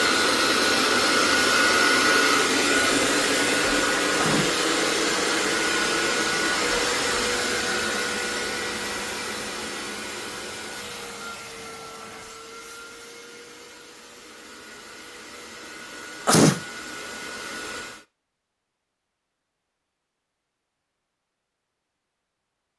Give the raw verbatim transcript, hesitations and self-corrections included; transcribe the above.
(no speech)